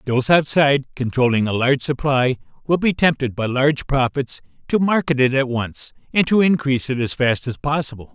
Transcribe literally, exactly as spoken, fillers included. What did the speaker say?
Those outside, controlling a large supply, will be tempted by large profits to market it at once and to increase it as fast as possible.